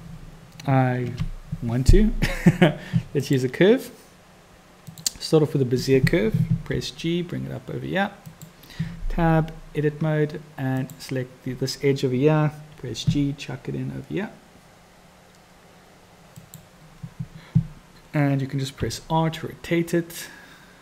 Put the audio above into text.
I want to. Let's use a curve. Start off with a Bezier curve. Press G, bring it up over here. Tab, edit mode, and select this edge over here. Press G, chuck it in over here. And you can just press R to rotate it.